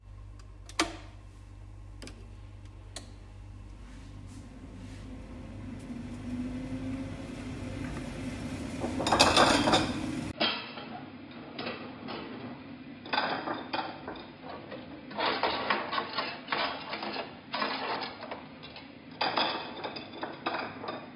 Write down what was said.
(no speech)